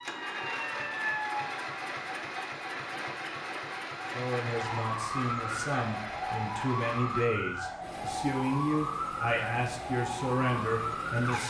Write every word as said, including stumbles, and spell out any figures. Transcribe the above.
Lord has not seen the sun in too many days. Pursuing you, I ask your surrender and the